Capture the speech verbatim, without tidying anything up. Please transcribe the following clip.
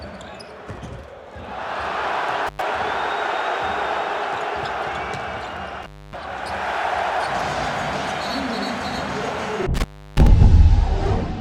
(no speech)